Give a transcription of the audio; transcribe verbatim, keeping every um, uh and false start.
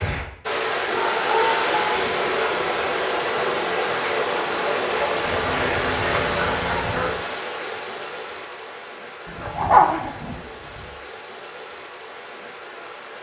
(no speech)